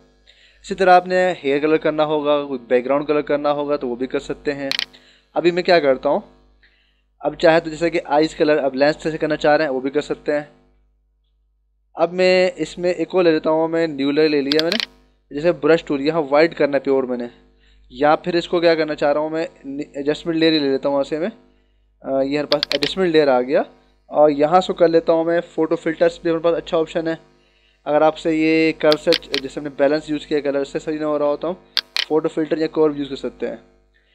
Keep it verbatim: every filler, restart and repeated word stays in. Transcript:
इसी तरह आपने हेयर कलर करना होगा, कोई बैकग्राउंड कलर करना होगा तो वो भी कर सकते हैं। अभी मैं क्या करता हूँ, अब चाहे तो जैसे कि आइज़ कलर अब लेंस से करना चाह रहे हैं वो भी कर सकते हैं। अब मैं इसमें एक और ले लेता हूँ, मैं न्यू लेयर ले लिया मैंने, जैसे ब्रश टूल यहाँ वाइट करना है प्योर मैंने, या फिर इसको क्या करना चाह रहा हूँ मैं एडजस्टमेंट लेयर ही ले लेता हूँ वहाँ से मैं, ये हमारे पास एडजस्टमेंट लेयर आ गया और यहाँ से कर लेता हूँ मैं फ़ोटो फिल्टर्स भी हमारे पास अच्छा ऑप्शन है। अगर आपसे ये कर्सर जैसे हमने बैलेंस यूज़ किया कलर से सही ना हो रहा होता हूँ, फ़ोटो फिल्टर या कर्व यूज़ कर सकते हैं।